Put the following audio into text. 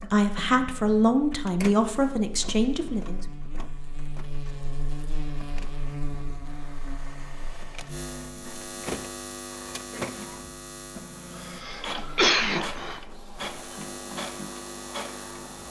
I have had for a long time the offer of an exchange of livings.